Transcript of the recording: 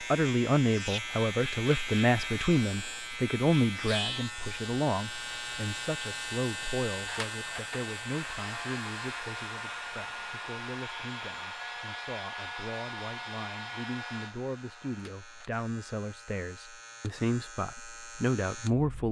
Utterly unable, however, to lift the mass between them, they could only drag and push it along. And such a slow toil was it that there was no time to remove the traces of its tracks before Lilith came down and saw a broad white line leading from the door of the studio down the cellar stairs. The same spot, no doubt more full